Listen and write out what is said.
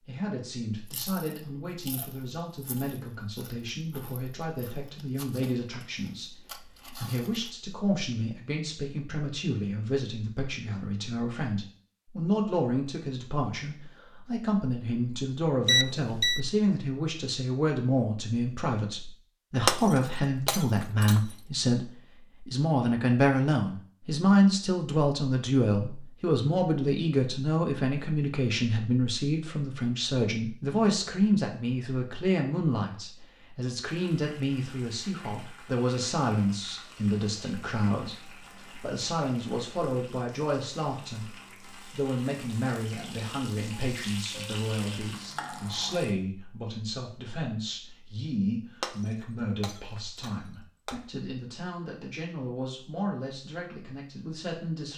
He had, it seemed, decided on waiting for the result of the medical consultation before he tried the effect of the young lady's attractions, and he wished to caution me against speaking prematurely of visiting the picture gallery to our friend. When Lord Loring took his departure, I accompanied him to the door of the hotel, perceiving that he wished to say a word more to me in private. "The horror of having killed that man," he said, "is more than I can bear alone." His mind still dwelt on the duel. He was morbidly eager to know if any communication had been received from the French surgeon. The voice screamed at me through a clear moonlight, as it screamed at me through a sea fog. There was a silence in the distant crowd, but the silence was followed by joyous laughter. They were making merry at the hungry impatience of the royal beast. "Slay, but in self-defence, ye make murder pastime." Acted in the town that the general was more or less directly connected with certain